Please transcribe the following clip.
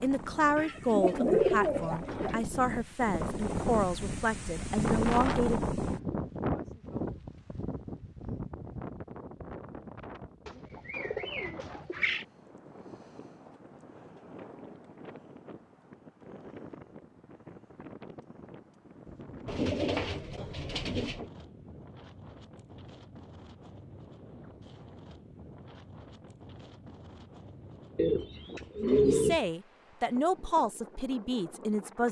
In the clarid gold of the platform, I saw her fez and corals reflected as an elongated... Say that no pulse of pity beats in its bosom.